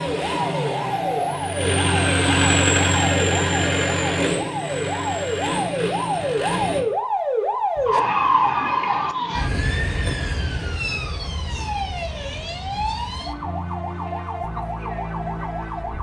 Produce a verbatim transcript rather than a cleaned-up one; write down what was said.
(no speech)